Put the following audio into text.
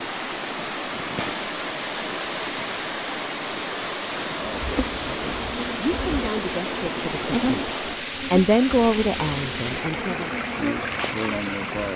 So you come down to Westport for the Christmas, and then go over to Allington until the... Wait on your car.